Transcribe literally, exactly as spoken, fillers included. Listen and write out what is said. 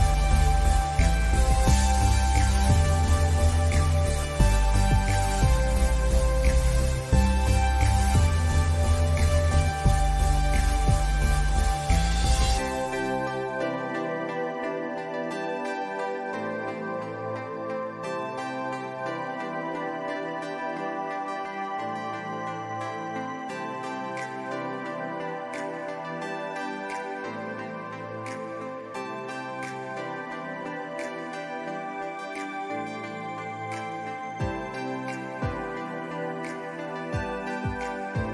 (no speech)